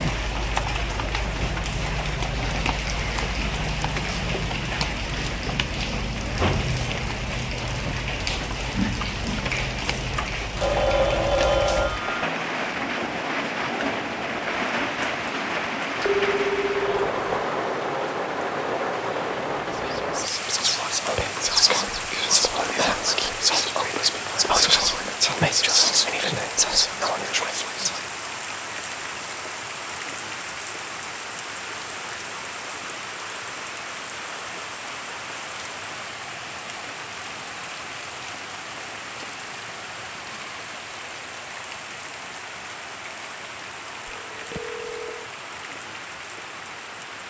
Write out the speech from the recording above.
(no speech)